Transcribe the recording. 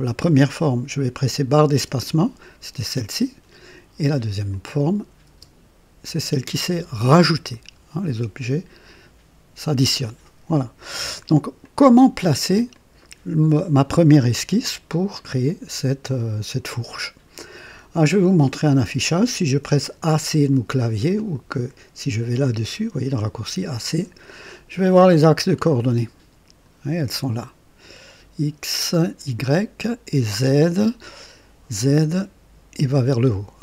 Pour la première forme, je vais presser barre d'espacement, c'était celle-ci. Et la deuxième forme, c'est celle qui s'est rajoutée. Hein, les objets s'additionnent. Voilà. Donc, comment placer ma première esquisse pour créer cette fourche? Alors, je vais vous montrer un affichage. Si je presse AC de mon clavier, ou que si je vais là-dessus, vous voyez, dans le raccourci AC, je vais voir les axes de coordonnées. Et elles sont là. X, Y et Z. Z, il va vers le haut.